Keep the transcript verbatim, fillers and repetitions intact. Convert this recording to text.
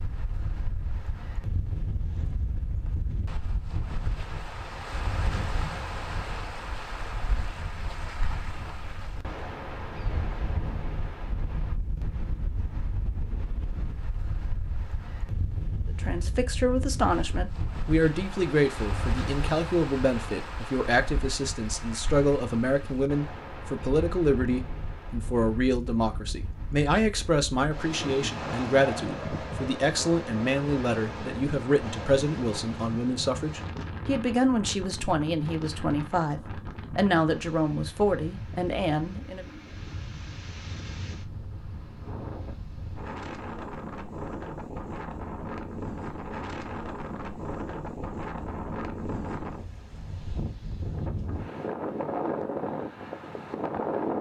Transfixed her with astonishment. We are deeply grateful for the incalculable benefit of your active assistance in the struggle of American women for political liberty and for a real democracy. May I express my appreciation and gratitude for the excellent and manly letter that you have written to President Wilson on women's suffrage? He had begun when she was twenty and he was twenty-five, and now that Jerome was forty, and Anne, in a